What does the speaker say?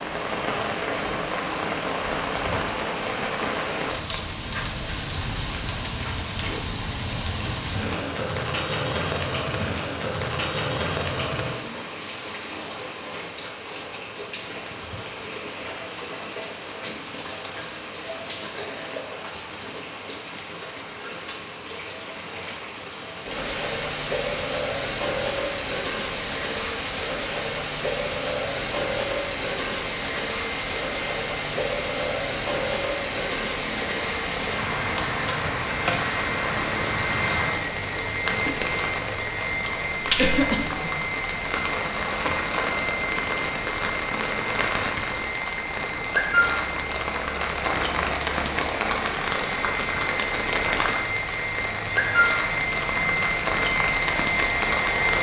(no speech)